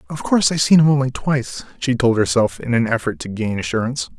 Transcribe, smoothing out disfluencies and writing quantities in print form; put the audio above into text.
Of course, I've seen him only twice, she told herself in an effort to gain assurance.